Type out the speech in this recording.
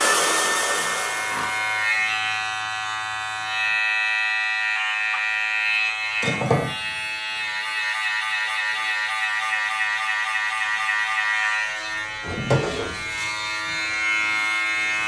(no speech)